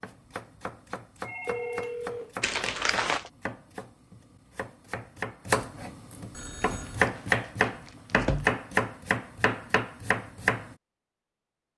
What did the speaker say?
(no speech)